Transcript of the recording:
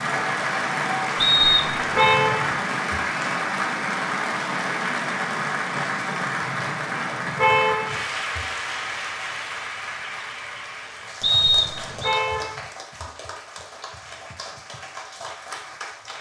(no speech)